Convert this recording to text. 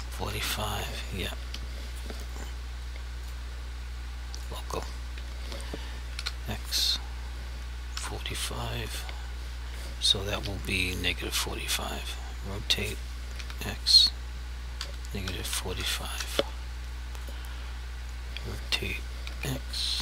45, yeah. Local. X 45. So that will be negative 45. Rotate X negative 45. Rotate X